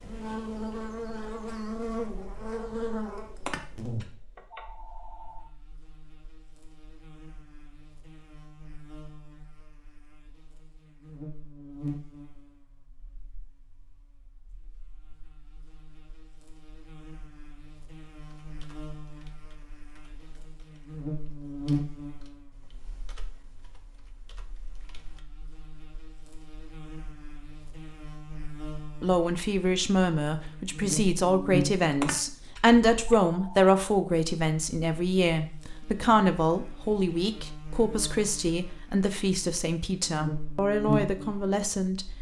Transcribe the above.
Low and feverish murmur which precedes all great events. And at Rome there are 4 great events in every year: the Carnival, Holy Week, Corpus Christi, and the Feast of St. Peter. Or Eloi the Convalescent,